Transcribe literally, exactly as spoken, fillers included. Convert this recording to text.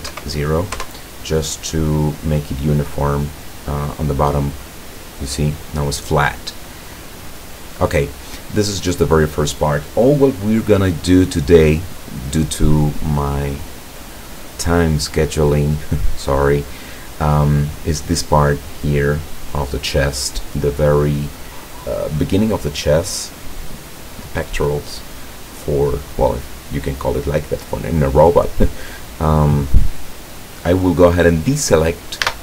zero, just to make it uniform. Uh, on the bottom, you see, now it's flat. Okay, this is just the very first part. All what we're gonna do today, due to my time scheduling, sorry, um, is this part here of the chest, the very uh, beginning of the chest, the pectorals, for, well, you can call it like that for in a robot. um, I will go ahead and deselect